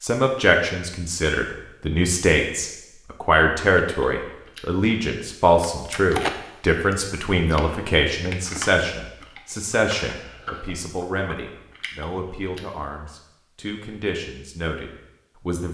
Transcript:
Some objections considered: the new states, acquired territory, allegiance, false and true, difference between nullification and secession, secession, a peaceable remedy, no appeal to arms, 2 conditions noted. Was the